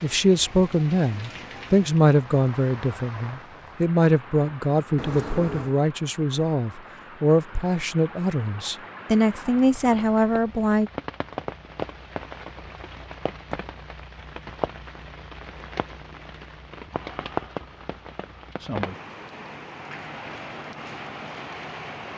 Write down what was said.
If she had spoken then, things might have gone very differently. It might have brought Godfrey to the point of righteous resolve, or of passionate utterance. The next thing they said, however, obliged somebody.